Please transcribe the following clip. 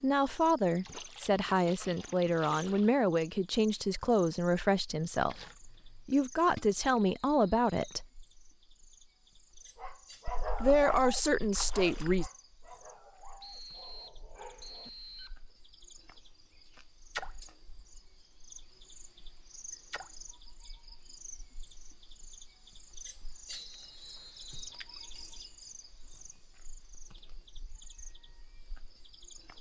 "Now, father," said Hyacinth later on, when Merriwig had changed his clothes and refreshed himself, "you've got to tell me all about it." "There are certain state reasons."